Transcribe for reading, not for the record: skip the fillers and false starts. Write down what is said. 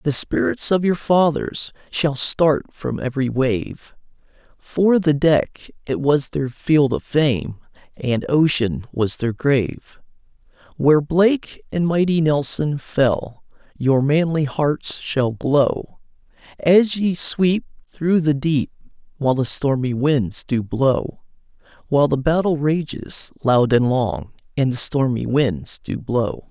The spirits of your fathers shall start from every wave. For the deck, it was their field of fame, and ocean was their grave. Where Blake and mighty Nelson fell, your manly hearts shall glow, as ye sweep through the deep, while the stormy winds do blow. While the battle rages loud and long, and the stormy winds do blow.